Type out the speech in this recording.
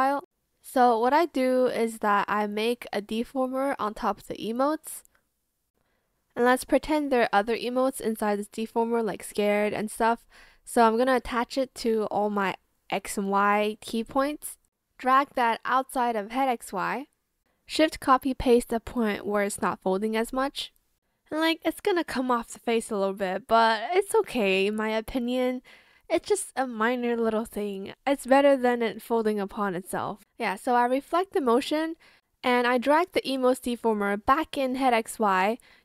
So what I do is that I make a deformer on top of the emotes. And let's pretend there are other emotes inside this deformer, like scared and stuff. So I'm going to attach it to all my X and Y key points. Drag that outside of head XY. Shift copy paste the point where it's not folding as much. And it's going to come off the face a little bit, but it's okay in my opinion. It's just a minor little thing. It's better than it folding upon itself. Yeah, so I reflect the motion and I drag the emotes deformer back in head XY